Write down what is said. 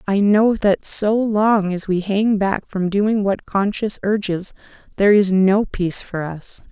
I know that so long as we hang back from doing what conscience urges, there is no peace for us.